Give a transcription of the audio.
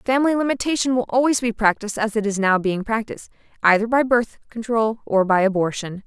Family limitation will always be practiced as it is now being practiced, either by birth control or by abortion.